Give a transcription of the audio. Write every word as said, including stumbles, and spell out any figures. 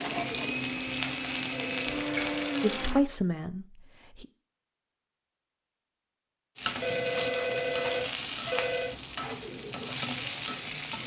He's twice a man. He...